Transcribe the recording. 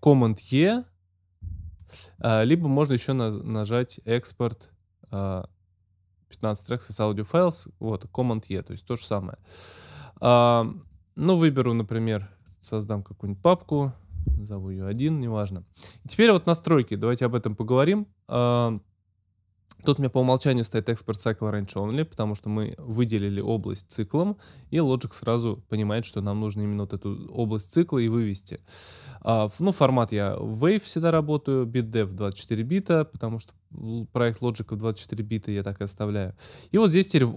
Command-E, либо можно еще нажать Export 15 tracks as audio files, вот, Command-E, то есть то же самое. Ну, выберу, например, создам какую-нибудь папку, назову ее 1, неважно. И теперь вот настройки, давайте об этом поговорим. Тут у меня по умолчанию стоит Export Cycle Range Only, потому что мы выделили область циклом, и Logic сразу понимает, что нам нужно именно вот эту область цикла и вывести. Ну, формат я в Wave всегда работаю, BitDev 24 бита, потому что проект Logic в 24 бита я так и оставляю. И вот здесь теперь